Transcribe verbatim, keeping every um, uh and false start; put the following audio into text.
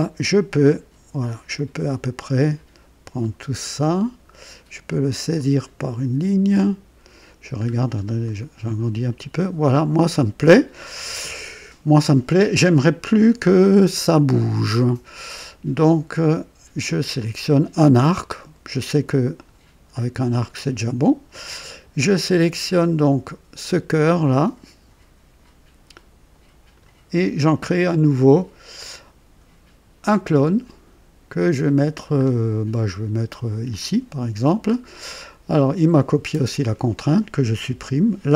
Je peux, voilà, je peux à peu près prendre tout ça, je peux le saisir par une ligne, je regarde, j'agrandis un petit peu, voilà, moi ça me plaît, moi ça me plaît, j'aimerais plus que ça bouge, donc euh, je sélectionne un arc, je sais que avec un arc c'est déjà bon, je sélectionne donc ce cœur là, et j'en crée à nouveau un clone que je vais mettre, euh, bah, je vais mettre ici par exemple. Alors il m'a copié aussi la contrainte que je supprime.